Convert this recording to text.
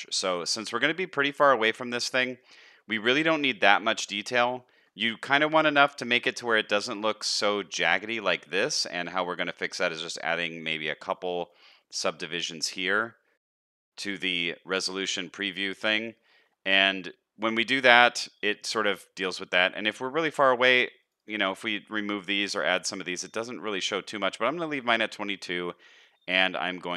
So since we're going to be pretty far away from this thing, we really don't need that much detail. You kind of want enough to make it to where it doesn't look so jaggedy like this, and how we're going to fix that is just adding maybe a couple subdivisions here to the resolution preview thing. And when we do that, it sort of deals with that. And if we're really far away, you know, if we remove these or add some of these, it doesn't really show too much, but I'm going to leave mine at 22, and I'm going